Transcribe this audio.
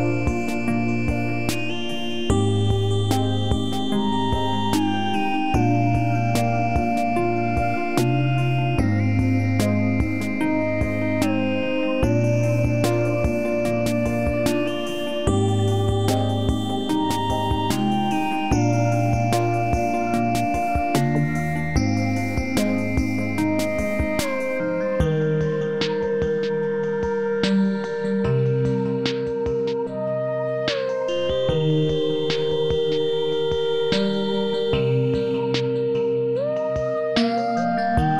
(no speech)